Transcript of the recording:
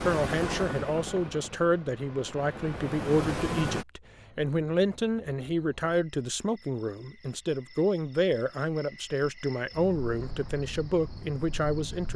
Colonel Hampshire had also just heard that he was likely to be ordered to Egypt, and when Linton and he retired to the smoking room, instead of going there, I went upstairs to my own room to finish a book in which I was interested.